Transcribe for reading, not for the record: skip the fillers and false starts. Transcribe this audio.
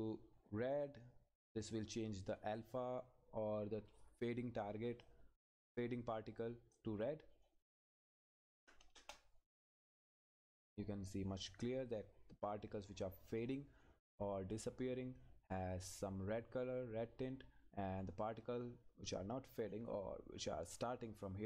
red, this will change the alpha or the fading particle to red. You can see much clear that the particles which are fading or disappearing has some red color, red tint, and the particle which are not fading or which are starting from here